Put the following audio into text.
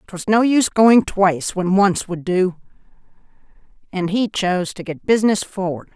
'Twas no use going twice when once would do. And he chose to get business forward.